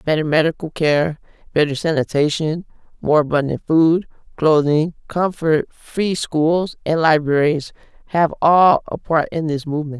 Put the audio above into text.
better medical care, better sanitation, more abundant food, clothing, comfort, free schools, and libraries have all a part in this movement.